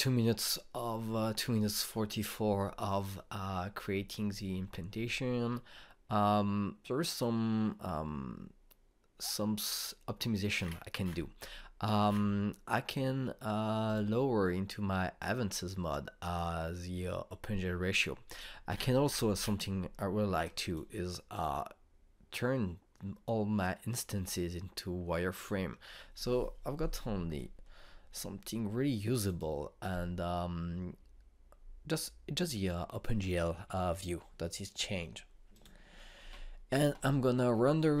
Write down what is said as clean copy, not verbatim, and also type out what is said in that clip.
2 minutes of 2 minutes 44 of creating the implementation. There's some optimization I can do. I can lower into my advances mode the open-jet ratio. I can also, something I would like to is turn all my instances into wireframe. So I've got only something really usable, and just the OpenGL view that is changed. And I'm gonna render